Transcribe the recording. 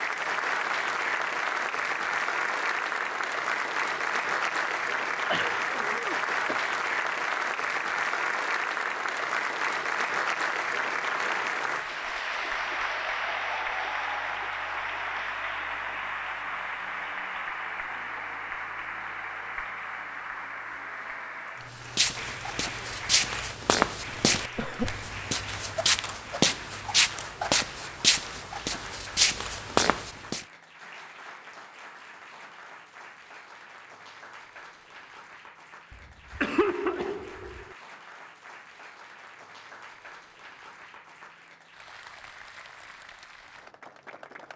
(no speech)